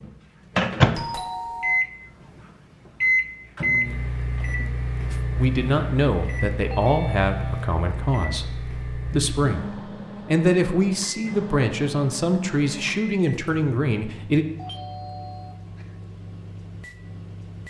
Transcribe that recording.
We did not know that they all have a common cause, the spring, and that if we see the branches on some trees shooting and turning green,